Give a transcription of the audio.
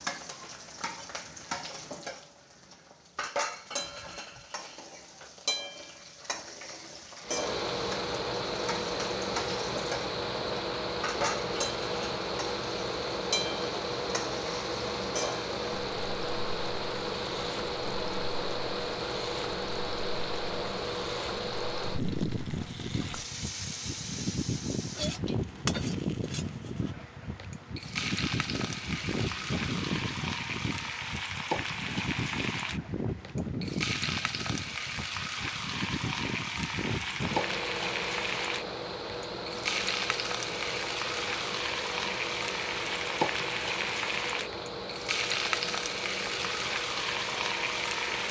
(no speech)